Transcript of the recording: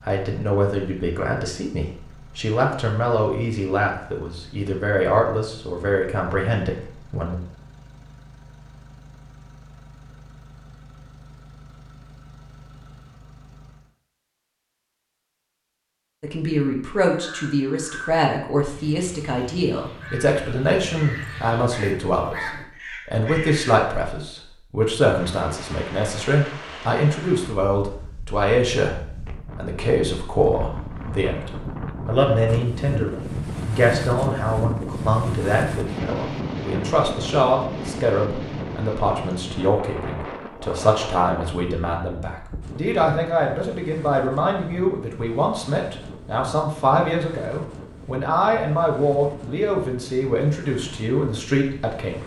I didn't know whether you'd be glad to see me." She laughed her mellow, easy laugh that was either very artless or very comprehending. It can be a reproach to the aristocratic or theistic ideal. Its explanation I must leave to others. And with this slight preface, which circumstances make necessary, I introduce the world to Ayesha and the Caves of Kor. The end. I love Nanny tenderly. Gaston, how one clung to that little fellow. We entrust the shard, the scarab, and the parchments to your keeping, till such time as we demand them back. Indeed, I think I had better begin by reminding you that we once met, now some 5 years ago, when I and my ward, Leo Vinci, were introduced to you in the street at Cambridge.